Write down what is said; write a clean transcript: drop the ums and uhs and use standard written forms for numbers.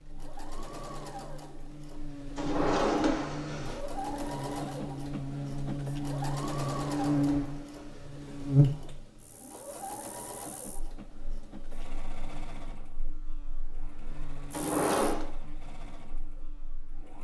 (no speech)